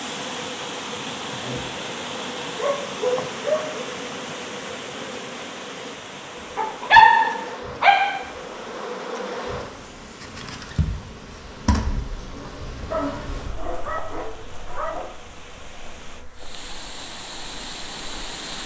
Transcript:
(no speech)